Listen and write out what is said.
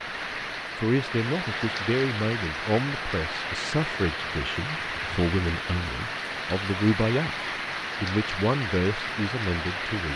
For is there not at this very moment on the press a suffrage edition, for women only, of the Rubaiyat, in which one verse is amended to read,